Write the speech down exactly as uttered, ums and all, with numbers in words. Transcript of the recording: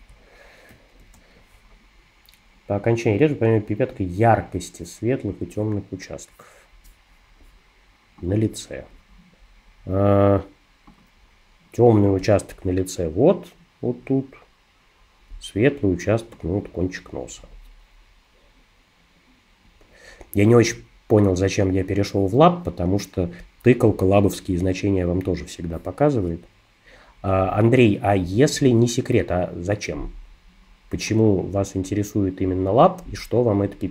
По окончании резу поймем пипеткой яркости светлых и темных участков на лице. А, темный участок на лице вот, вот тут. Светлый участок, ну вот кончик носа. Я не очень понял, зачем я перешел в лаб, потому что тыкалка лабовские значения вам тоже всегда показывает. А, Андрей, а если не секрет, а зачем? Почему вас интересует именно лаб и что вам это